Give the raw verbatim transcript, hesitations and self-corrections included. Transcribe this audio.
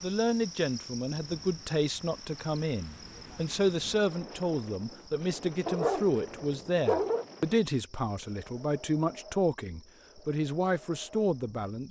The learned gentleman had the good taste not to come in, and so the servant told them that Mister Gitemthruet was there. He did his part a little by too much talking, but his wife restored the balance